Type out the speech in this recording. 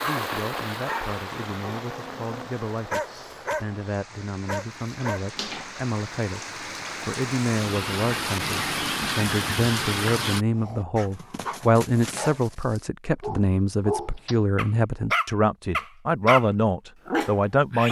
Please go in that part of Idumea which is called Gebalitis, and that denominated from Amalek, Amalekitis. For Idumea was a large country, and it then preserved the name of the whole, while in its several parts it kept the names of its peculiar inhabitants. Interrupted. I'd rather not, though I don't mind